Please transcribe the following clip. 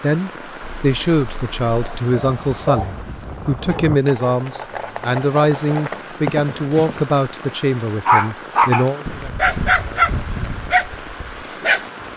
Then they showed the child to his uncle Saleh, who took him in his arms, and arising began to walk about the chamber with him in all